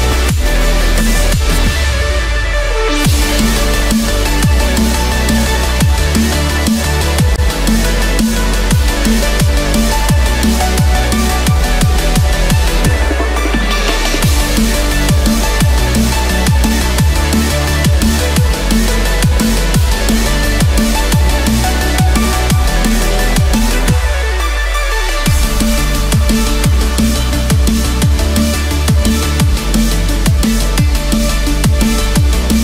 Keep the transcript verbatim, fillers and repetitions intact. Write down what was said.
(no speech)